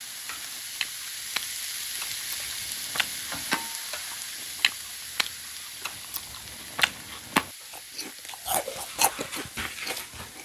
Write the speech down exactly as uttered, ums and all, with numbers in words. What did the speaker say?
(no speech)